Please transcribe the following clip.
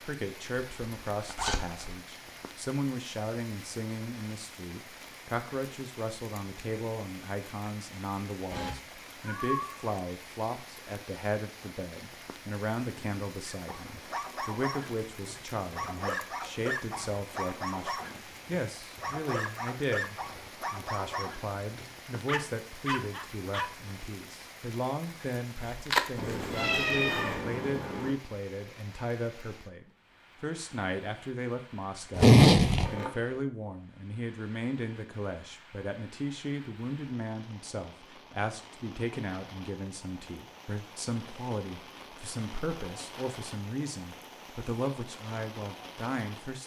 Cricket chirped from across the passage. Someone was shouting and singing in the street. Cockroaches rustled on the table, on the icons, and on the walls, and a big fly flopped at the head of the bed and around the candle beside him, the wick of which was charred and had shaped itself like a mushroom. "Yes, really, I did," Natasha replied, in a voice that pleaded to be left in peace. Her long, thin, practiced fingers rapidly plaited, replaited, and tied up her plate. First night after they left Moscow, it had been fairly warm, and he had remained in the caleche, but at Matishi, the wounded man himself asked to be taken out and given some tea, for some quality, for some purpose, or for some reason. But the love which I, while dying, first